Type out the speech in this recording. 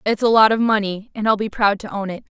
It's a lot of money, and I'll be proud to own it.